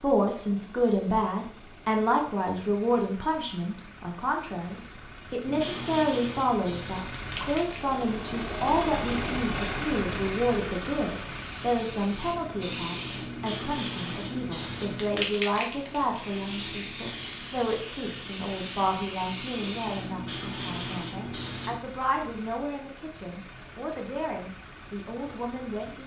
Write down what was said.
For since good and bad, and likewise reward and punishment, are contraries, it necessarily follows that, corresponding to all that we see appears rewarded for good, there is some penalty attached as punishment for evil. If lazy life is bad for young people, though it suits an old foggy lamp really well enough to as the bride was nowhere in the kitchen or the dairy, the old woman went